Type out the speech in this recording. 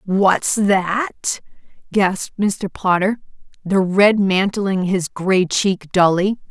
"What's that?" gasped Mr. Potter, the red mantling his gray cheek dully.